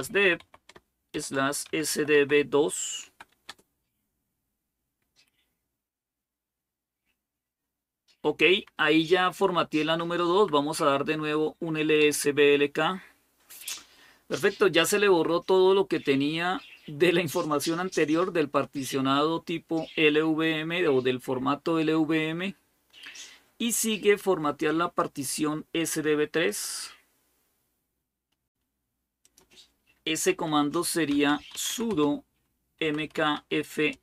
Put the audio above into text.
de slash sdb2 ok, ahí ya formateé la número 2, vamos a dar de nuevo un lsblk. Perfecto, ya se le borró todo lo que tenía de la información anterior del particionado tipo LVM o del formato LVM y sigue formatear la partición sdb3. Ese comando sería sudo mkf